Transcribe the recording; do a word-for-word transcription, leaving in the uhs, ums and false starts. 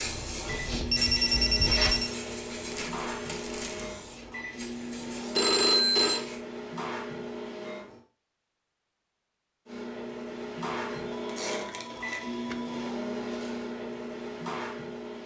(no speech)